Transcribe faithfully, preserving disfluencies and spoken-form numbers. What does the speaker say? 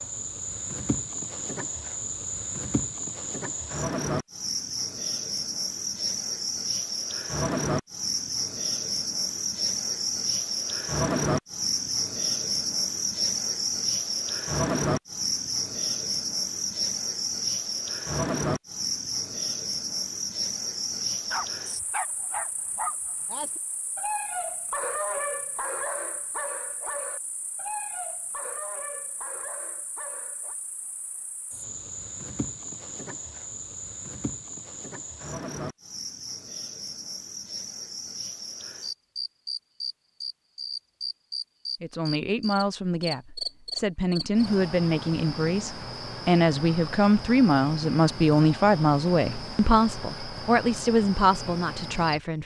It's only eight miles from the gap, said Pennington, who had been making inquiries. And as we have come three miles, it must be only five miles away. Impossible. Or at least it was impossible not to try for